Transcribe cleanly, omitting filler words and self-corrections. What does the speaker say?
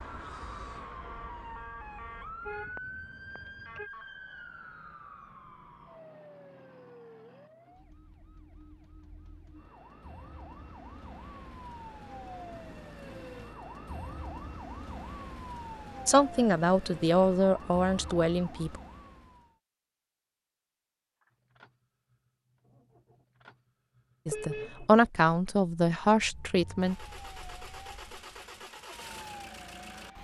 Something about the other orange-dwelling people. On account of the harsh treatment